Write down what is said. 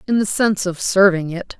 in the sense of serving it.